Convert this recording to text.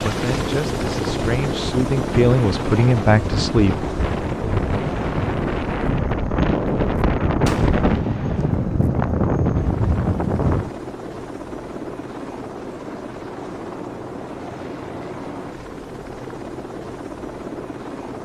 But then, just as a strange, soothing feeling was putting him back to sleep,